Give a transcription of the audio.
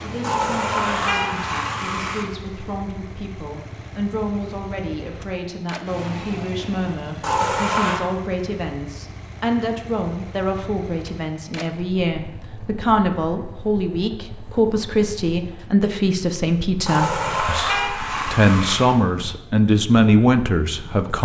This concerned Laertes, who disputes with thronged people, and Rome was already a prey to that long feverish murmur that precedes all great events. And at Rome there are 4 great events in every year: the Carnival, Holy Week, Corpus Christi, and the Feast of St. Peter. 10 summers and as many winters have